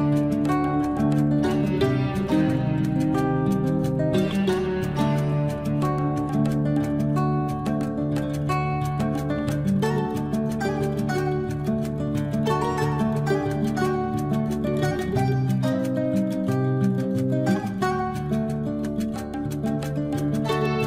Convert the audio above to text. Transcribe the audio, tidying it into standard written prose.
(no speech)